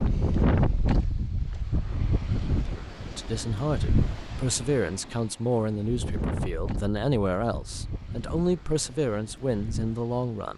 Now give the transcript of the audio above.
Disheartened, perseverance counts more in the newspaper field than anywhere else, and only perseverance wins in the long run.